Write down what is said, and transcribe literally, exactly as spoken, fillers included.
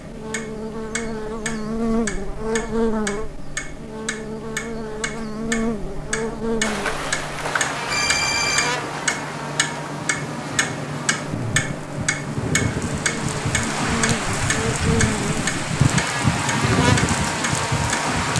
(no speech)